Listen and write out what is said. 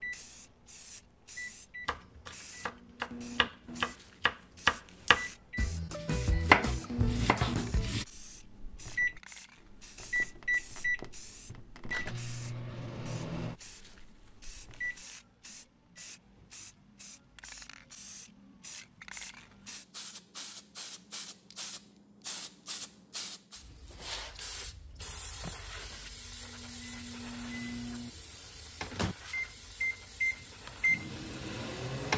(no speech)